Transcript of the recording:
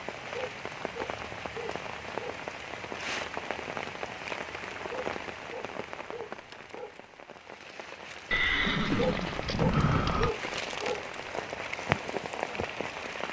(no speech)